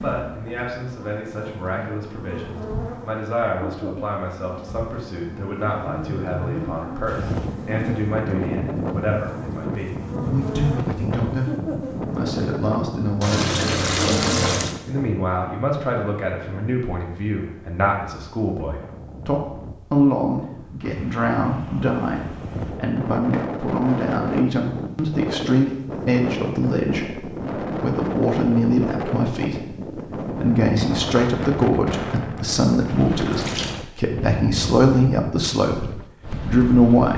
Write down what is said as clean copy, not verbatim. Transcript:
But, in the absence of any such miraculous provision, my desire was to apply myself to some pursuit that would not lie too heavily upon her purse, and to do my duty in it, whatever it might be. "Will you do anything, Doctor?" I said at last, in a way. "In the meanwhile, you must try to look at it from a new point of view, and not as a schoolboy. Talk along, get drowned, die, and the buggy put on down, eaten to the extreme edge of the ledge, where the water nearly lapped my feet, and gazing straight up the gorge at the sunlit waters, kept backing slowly up the slope, driven away